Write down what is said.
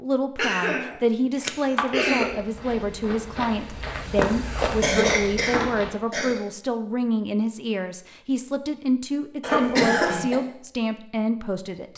little proud that he displayed the result of his labor to his client. Then, with her gleeful words of approval still ringing in his ears, he slipped it into its envelope, sealed, stamped, and posted it.